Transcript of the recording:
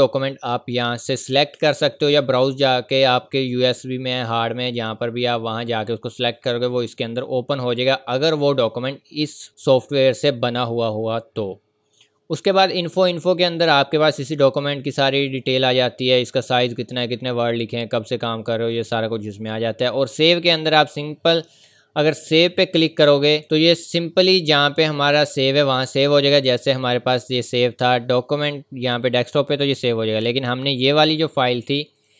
Document आप यहाँ से सिलेक्ट कर सकते हो, या ब्राउज जाके आपके USB में, हार्ड में, जहाँ पर भी आप वहाँ जाके उसको सिलेक्ट करोगे वो इसके अंदर ओपन हो जाएगा, अगर वो डॉक्यूमेंट इस सॉफ्टवेयर से बना हुआ तो। उसके बाद इन्फो के अंदर आपके पास इसी डॉक्यूमेंट की सारी डिटेल आ जाती है, इसका साइज़ कितना है, कितने वर्ड लिखे हैं, कब से काम कर रहे हो, ये सारा कुछ इसमें आ जाता है। और सेव के अंदर आप सिंपल अगर सेव पे क्लिक करोगे तो ये सिंपली जहाँ पे हमारा सेव है वहाँ सेव हो जाएगा। जैसे हमारे पास ये सेव था डॉक्यूमेंट यहाँ पे डेस्कटॉप पे, तो ये सेव हो जाएगा। लेकिन हमने ये वाली जो फाइल थी